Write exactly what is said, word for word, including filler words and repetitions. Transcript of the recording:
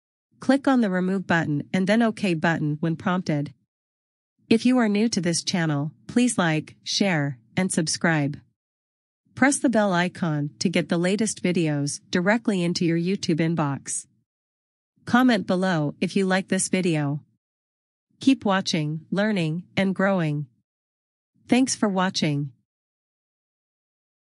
Click on the Remove button and then OK button when prompted. If you are new to this channel, please like, share, and subscribe. Press the bell icon to get the latest videos directly into your YouTube inbox. Comment below if you like this video. Keep watching, learning, and growing. Thanks for watching.